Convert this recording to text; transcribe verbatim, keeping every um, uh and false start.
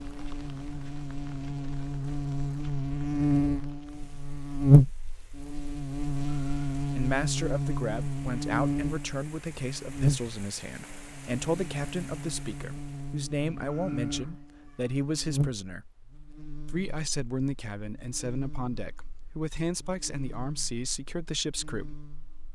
And master of the grab went out and returned with a case of pistols in his hand, and told the captain of the Speaker, whose name I won't mention, that he was his prisoner. Three, I said, were in the cabin, and seven upon deck, who with handspikes and the arms seized secured the ship's crew.